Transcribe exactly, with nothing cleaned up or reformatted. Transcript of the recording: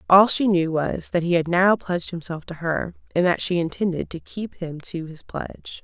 All she knew was that he had now pledged himself to her, and that she intended to keep him to his pledge.